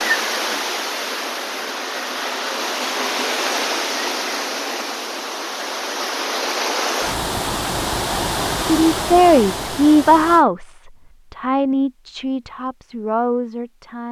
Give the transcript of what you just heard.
In fairies weave a house, tiny treetops rose or tiny.